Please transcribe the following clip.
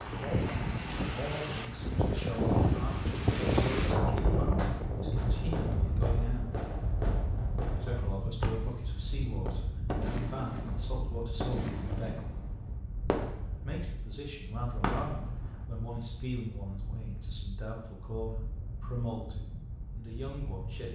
All these show after words kill both is continually going out. Several of us drew a bucket of seawater and we found that the saltwater sold on the bay. It makes the position rather alarming when one is feeling one's way into some doubtful corner, for a moulting, and a young one shed